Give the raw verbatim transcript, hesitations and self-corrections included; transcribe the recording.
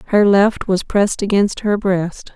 Her left was pressed against her breast.